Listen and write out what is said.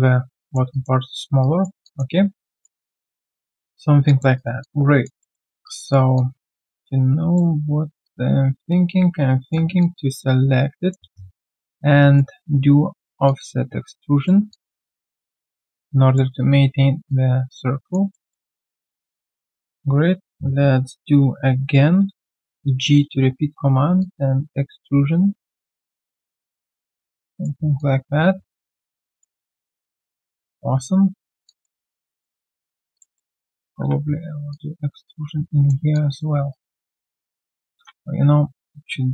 the bottom part smaller. Okay, something like that. Great. So you know what I'm thinking? I'm thinking to select it and do offset extrusion in order to maintain the circle. Great. Let's do again G to repeat command and extrusion, something like that. Awesome. Probably I will do extrusion in here as well. You know, it should